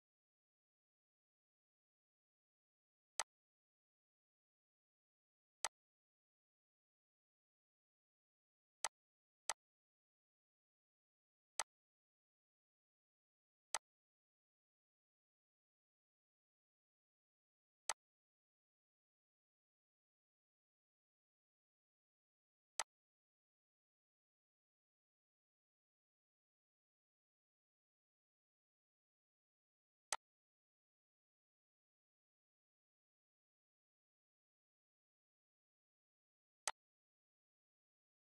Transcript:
(no speech)